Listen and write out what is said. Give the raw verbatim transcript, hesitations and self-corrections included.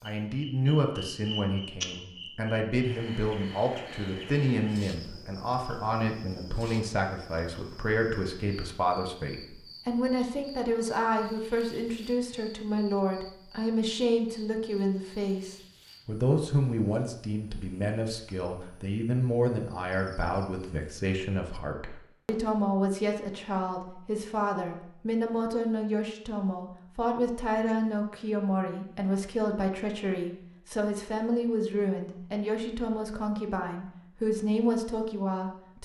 I indeed knew of the sin when he came, and I bid him build an altar to the Athenian nymph, and offer on it an atoning sacrifice with prayer to escape his father's fate. And when I think that it was I who first introduced her to my lord, I am ashamed to look you in the face. For those whom we once deemed to be men of skill, they even more than I are bowed with vexation of heart. Yoritomo was yet a child. His father, Minamoto no Yoshitomo, fought with Taira no Kiyomori and was killed by treachery. So his family was ruined, and Yoshitomo's concubine, whose name was Tokiwa,